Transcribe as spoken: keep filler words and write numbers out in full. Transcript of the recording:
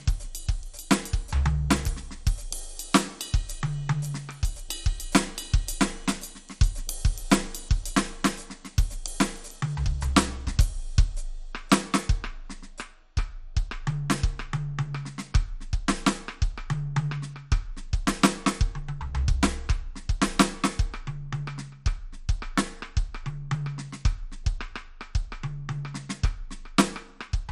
(no speech)